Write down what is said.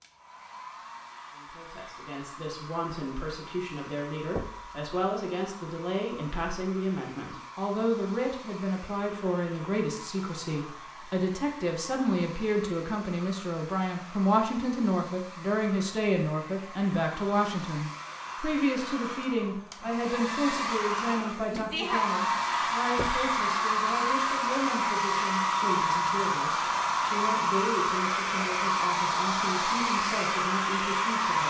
Protest against this wanton persecution of their leader, as well as against the delay in passing the amendment. Although the writ had been applied for in the greatest secrecy, a detective suddenly appeared to accompany Mr. O'Brien from Washington to Norfolk during his stay in Norfolk and back to Washington. Previous to the feeding, I had been forcibly examined by Dr. Tanner. I protested that I wished a woman physician to secure this. She went daily to Mr. Kimberly's office asking if he himself would not introduce her.